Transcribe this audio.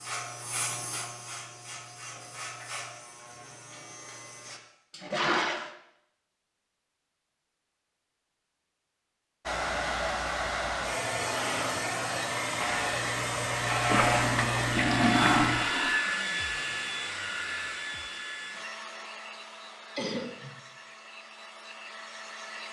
(no speech)